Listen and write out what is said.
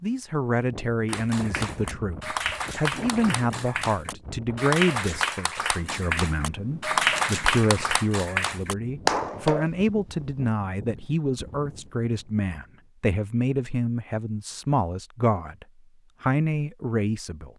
These hereditary enemies of the truth have even had the heart to degrade this first creature of the mountain, the purest hero of liberty, for unable to deny that he was earth's greatest man. They have made of him heaven's smallest god. Heine Reisebild.